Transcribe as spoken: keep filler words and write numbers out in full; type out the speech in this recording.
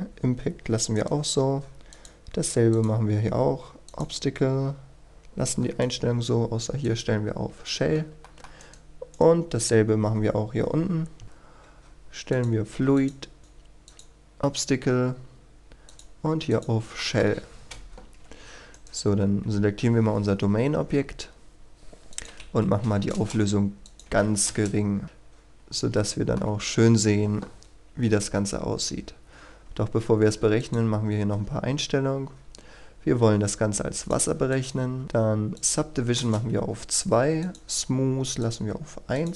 Impact lassen wir auch so. Dasselbe machen wir hier auch. Obstacle lassen die Einstellung so, außer hier stellen wir auf Shell. Und dasselbe machen wir auch hier unten. Stellen wir Fluid, Obstacle und hier auf Shell. So, dann selektieren wir mal unser Domain-Objekt und machen mal die Auflösung ganz gering, sodass wir dann auch schön sehen, wie das Ganze aussieht. Doch bevor wir es berechnen, machen wir hier noch ein paar Einstellungen. Wir wollen das Ganze als Wasser berechnen. Dann Subdivision machen wir auf zwei, Smooth lassen wir auf eins.